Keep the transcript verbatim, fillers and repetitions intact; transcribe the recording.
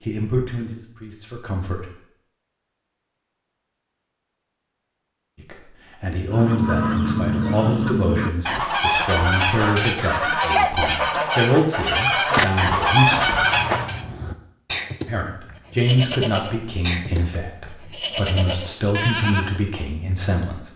He importuned his priests for comfort, and he owned that, in spite of all his devotions, the strong terrors had felt lay upon him. Their old fear, founded himself, apparent. James could not be king in effect, but he must still continue to be king in semblance.